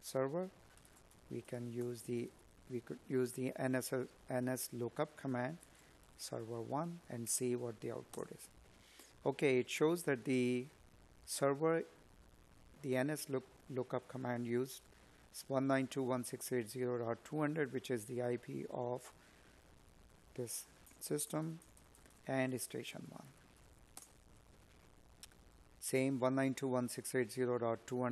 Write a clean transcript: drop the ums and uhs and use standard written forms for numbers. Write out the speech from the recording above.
server, we could use the ns lookup command server1 and see what the output is. Okay, it shows that the server, the ns lookup command used is 192.168.0.200, which is the IP of this system, and station 1. Same 192.168.0.200